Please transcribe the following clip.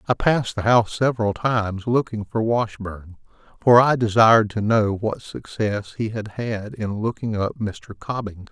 I passed the house several times looking for Washburn, for I desired to know what success he had had in looking up Mr. Cobbing.